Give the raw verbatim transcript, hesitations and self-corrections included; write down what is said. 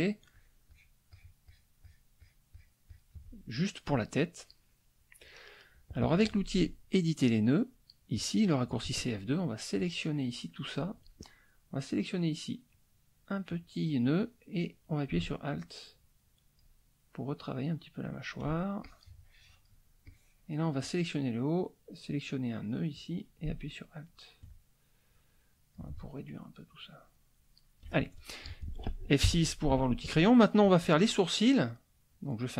juste pour la tête. Alors avec l'outil éditer les nœuds, ici le raccourci C F deux, on va sélectionner ici tout ça, on va sélectionner ici un petit nœud et on va appuyer sur Alt pour retravailler un petit peu la mâchoire. Et là on va sélectionner le haut, sélectionner un nœud ici et appuyer sur Alt pour réduire un peu tout ça. Allez, F six pour avoir l'outil crayon. Maintenant on va faire les sourcils. Donc je fais